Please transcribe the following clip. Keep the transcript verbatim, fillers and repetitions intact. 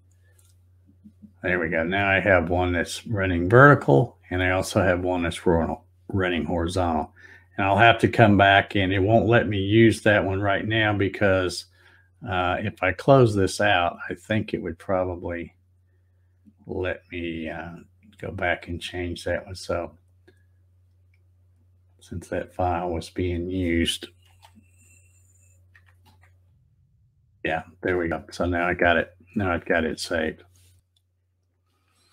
There we go. Now I have one that's running vertical, and I also have one that's running horizontal. And I'll have to come back, and it won't let me use that one right now because uh, if I close this out, I think it would probably let me uh, go back and change that one. So since that file was being used, yeah, there we go. So now I got it. Now I've got it saved.